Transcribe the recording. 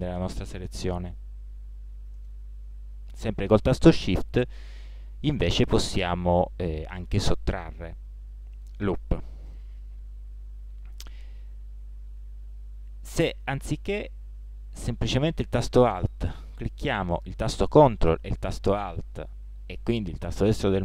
della nostra selezione. Sempre col tasto Shift invece possiamo anche sottrarre loop. Se anziché semplicemente il tasto Alt clicchiamo il tasto Ctrl e il tasto Alt e quindi il tasto destro del